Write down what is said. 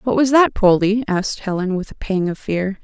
"What was that, Polly?" asked Helen with a pang of fear.